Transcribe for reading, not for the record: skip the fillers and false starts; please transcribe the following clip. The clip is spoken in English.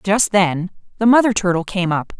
Just then, the mother turtle came up.